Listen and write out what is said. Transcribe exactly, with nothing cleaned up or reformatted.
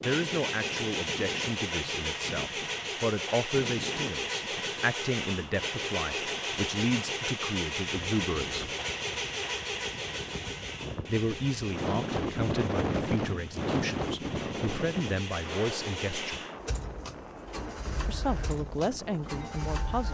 There is no actual objection to this in itself, for it offers a stillness, acting in the depth of life, which leads to creative exuberance. They were easily marked and counted by their future executioners, who threatened them by voice and gesture. Yourself will look less angry and more positive.